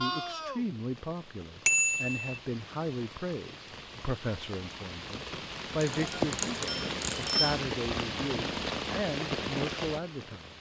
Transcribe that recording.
extremely popular and have been highly praised, the professor informed me, by Victor Hugo, the Saturday Review, and commercial advertising.